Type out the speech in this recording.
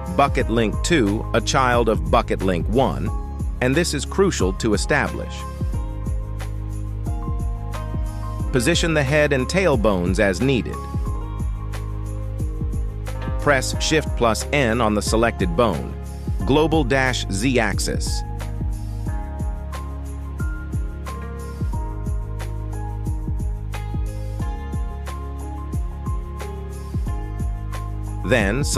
Bucket Link 2, a child of Bucket Link 1, and this is crucial to establish. Position the head and tail bones as needed. Press Shift+N on the selected bone. Global-Z axis. Then